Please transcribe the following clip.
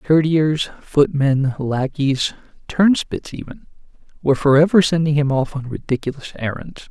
Courtiers, footmen, lackeys, turnspits even, were forever sending him off on ridiculous errands.